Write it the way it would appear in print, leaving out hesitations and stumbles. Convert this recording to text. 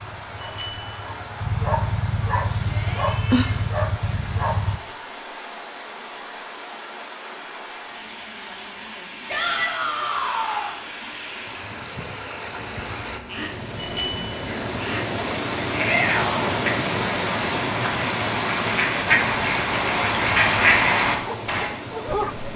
(no speech)